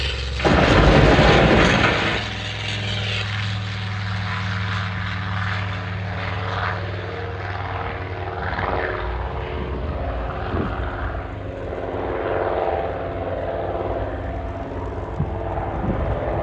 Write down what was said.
(no speech)